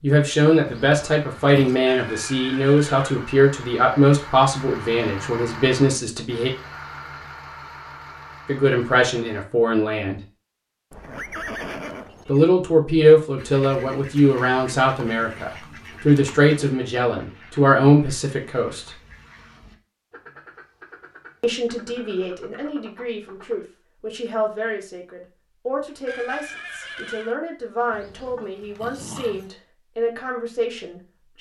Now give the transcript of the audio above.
You have shown that the best type of fighting man of the sea knows how to appear to the utmost possible advantage when his business is to make a good impression in a foreign land. The little torpedo flotilla went with you around South America, through the Straits of Magellan, to our own Pacific coast. To deviate in any degree from truth, which he held very sacred, or to take a license, which a learned divine told me he once seemed, in a conversation,